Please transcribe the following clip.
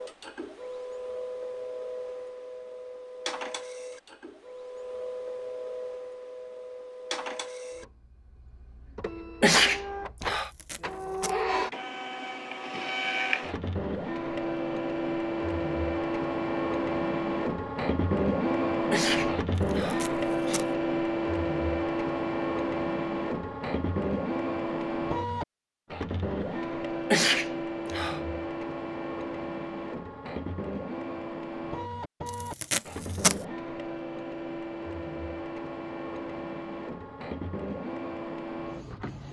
(no speech)